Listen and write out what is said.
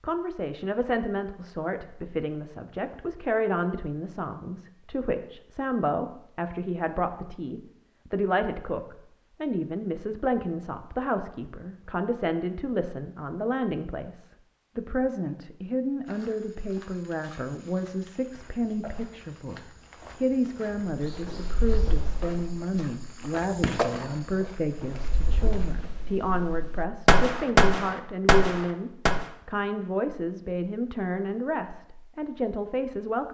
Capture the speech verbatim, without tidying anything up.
Conversation of a sentimental sort, befitting the subject, was carried on between the songs, to which Sambo, after he had brought the tea, the delighted cook, and even Missus Blenkinsop, the housekeeper, condescended to listen on the landing place. The present, hidden under the paper wrapper, was a sixpenny picture book. Kitty's grandmother disapproved of spending money lavishly on birthday gifts to children. He onward pressed, with fainting heart and weary limb. Kind voices bade him turn and rest, and gentle faces welcome.